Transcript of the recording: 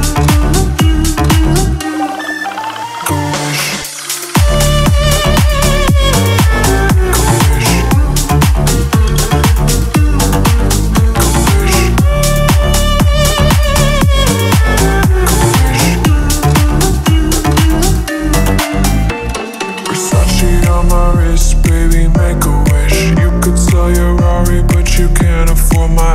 (no speech)